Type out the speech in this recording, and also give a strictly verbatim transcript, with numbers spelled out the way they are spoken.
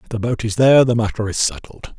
If the boat is there, the matter is settled.